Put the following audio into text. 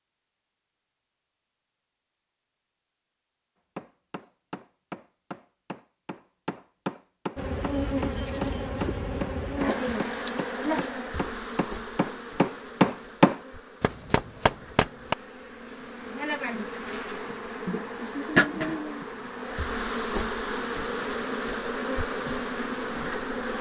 (no speech)